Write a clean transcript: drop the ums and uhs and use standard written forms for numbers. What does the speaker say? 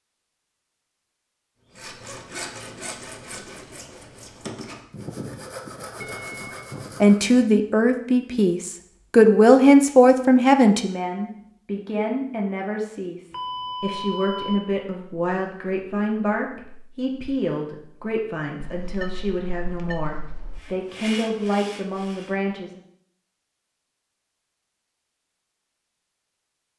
And to the earth be peace, goodwill henceforth from heaven to men, begin and never cease. If she worked in a bit of wild grapevine bark, he peeled grapevines until she would have no more. They kindled lights among the branches